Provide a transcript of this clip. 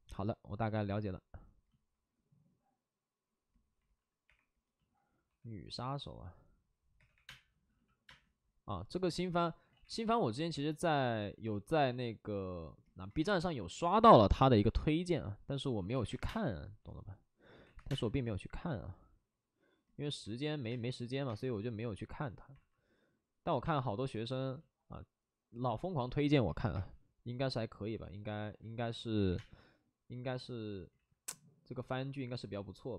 好了，我大概了解了。女杀手啊，啊，这个新番我之前其实有在那个B 站上有刷到了他的一个推荐啊，但是我没有去看啊，懂了吧？但是我并没有去看啊，因为时间没时间嘛，所以我就没有去看它。但我看好多学生啊，老疯狂推荐我看啊，应该是还可以吧，应该是这个番剧应该是比较不错。